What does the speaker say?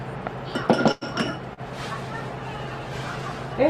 (no speech)